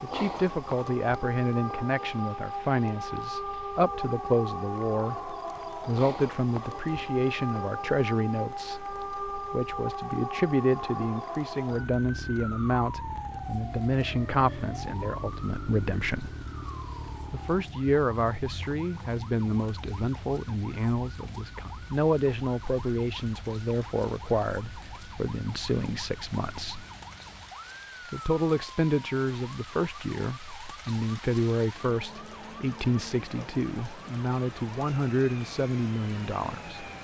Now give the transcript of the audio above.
The chief difficulty apprehended in connection with our finances, up to the close of the war, resulted from the depreciation of our Treasury notes, which was to be attributed to the increasing redundancy and amount and the diminishing confidence in their ultimate redemption. The first year of our history has been the most eventful in the annals of this country. No additional appropriations were therefore required for the ensuing 6 months. The total expenditures of the first year, ending February 1st, 1862, amounted to $170 million.